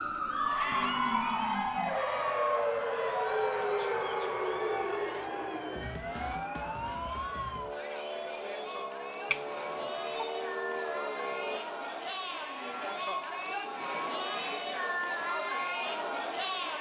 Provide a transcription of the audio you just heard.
(no speech)